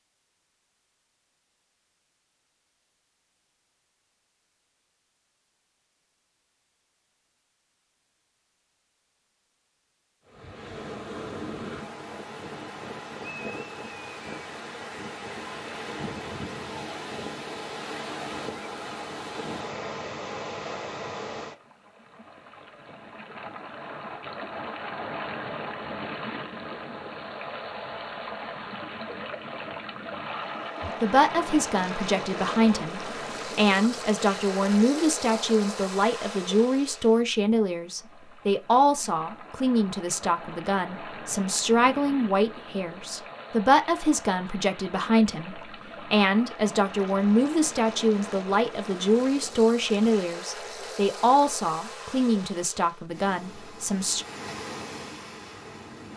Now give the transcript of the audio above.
The butt of his gun projected behind him, and as Dr. Warren moved the statue into the light of the jewelry store chandeliers, they all saw, clinging to the stock of the gun, some straggling white hairs. The butt of his gun projected behind him, and as Dr. Warren moved the statue into the light of the jewelry store chandeliers, they all saw, clinging to the stock of the gun, some